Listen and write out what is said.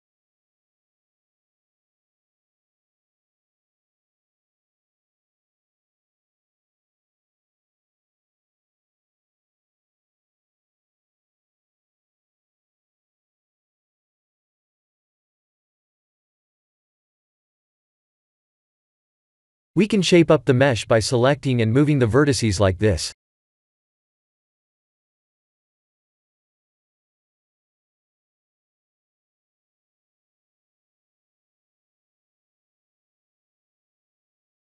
We can shape up the mesh by selecting and moving the vertices like this.